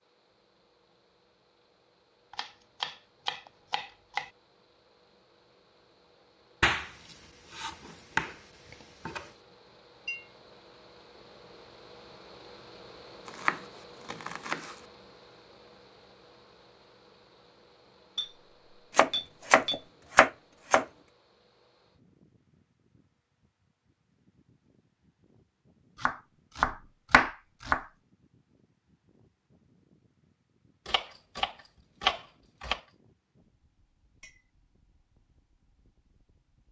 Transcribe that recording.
(no speech)